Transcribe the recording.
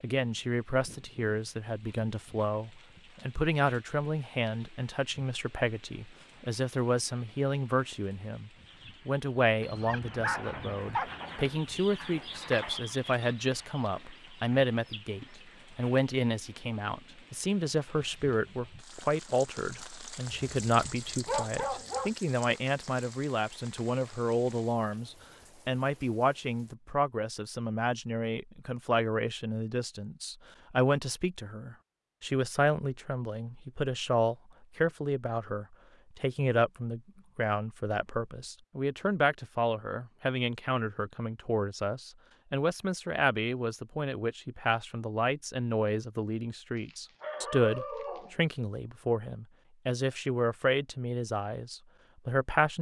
Again she repressed the tears that had begun to flow, and putting out her trembling hand and touching Mr. Peggotty, as if there was some healing virtue in him, went away along the desolate road. Taking 2 or 3 steps as if I had just come up, I met him at the gate, and went in as he came out. It seemed as if her spirit were quite altered, and she could not be too quiet. Thinking that my aunt might have relapsed into one of her old alarms, and might be watching the progress of some imaginary conflagration in the distance, I went to speak to her. She was silently trembling. He put a shawl carefully about her, taking it up from the ground for that purpose. We had turned back to follow her, having encountered her coming towards us, and Westminster Abbey was the point at which he passed from the lights and noise of the leading streets, stood shrinkingly before him, as if she were afraid to meet his eyes, but her passion